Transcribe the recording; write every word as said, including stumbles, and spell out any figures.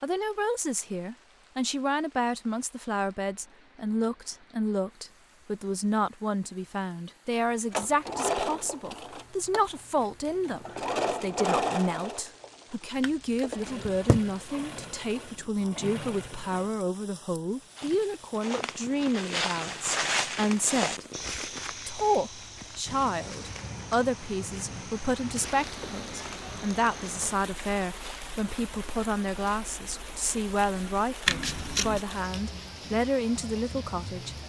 Are there no roses here?" And she ran about amongst the flower beds and looked and looked, but there was not one to be found. "They are as exact as possible. There's not a fault in them. They did not melt." "But can you give little burden nothing to take which will endue her with power over the whole?" The unicorn looked dreamily at Alice and said, "Talk, child." Other pieces were put into spectacles, and that was a sad affair when people put on their glasses to see well and rightly. By the hand led her into the little cottage